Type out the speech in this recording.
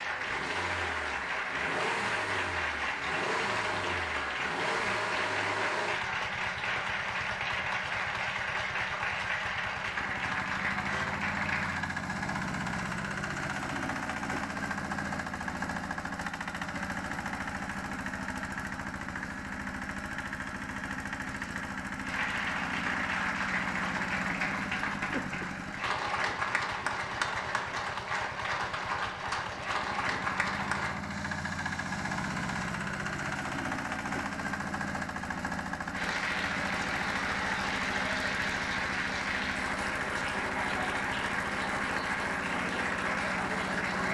(no speech)